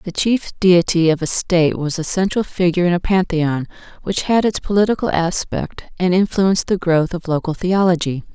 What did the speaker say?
The chief deity of a state was a central figure in a pantheon, which had its political aspect and influenced the growth of local theology.